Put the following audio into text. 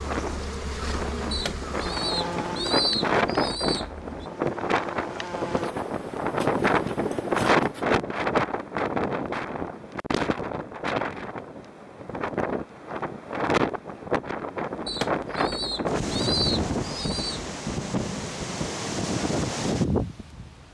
(no speech)